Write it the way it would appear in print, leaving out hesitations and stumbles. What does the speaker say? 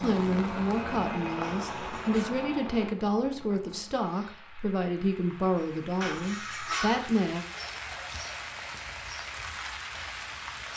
learned more cotton mills and is ready to take $1's worth of stock, provided he can borrow the dollar. That next.